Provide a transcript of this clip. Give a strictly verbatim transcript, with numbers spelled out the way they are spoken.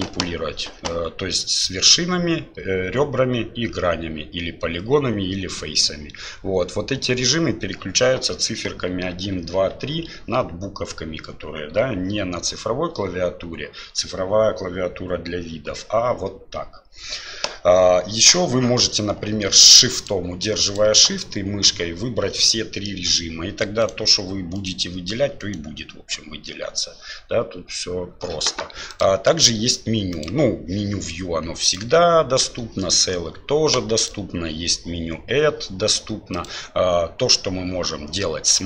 манипулировать. То есть с вершинами, ребрами и гранями, или полигонами, или фейсами. Вот, вот эти режимы переключаются циферками один, два, три над буковками, которые, да, не на цифровой клавиатуре, цифровая клавиатура для видов, а вот так. Еще вы можете, например, с шифтом, удерживая shift и мышкой, выбрать все три режима. И тогда то, что вы будете выделять, то и будет, в общем, выделяться. Да, тут все просто. А также есть меню. Ну, меню View оно всегда доступно. Select тоже доступно. Есть меню Add доступно. А, то, что мы можем делать с